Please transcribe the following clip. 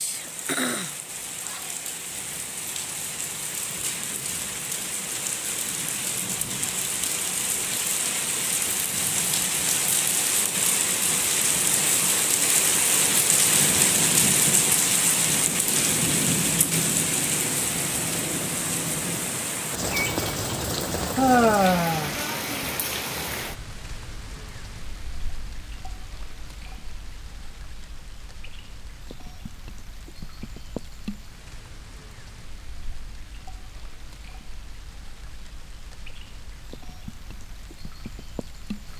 (no speech)